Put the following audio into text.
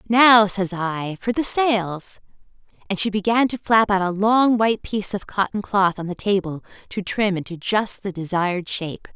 "Now," says I, "for the sails." And she began to flap out a long white piece of cotton cloth on the table to trim into just the desired shape.